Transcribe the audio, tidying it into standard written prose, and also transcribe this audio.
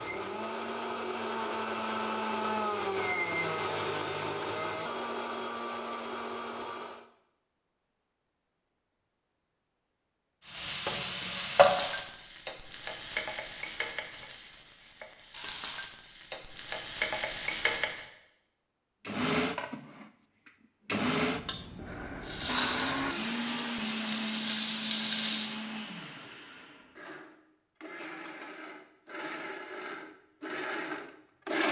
(no speech)